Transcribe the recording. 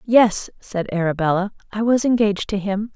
"Yes," said Arabella, "I was engaged to him."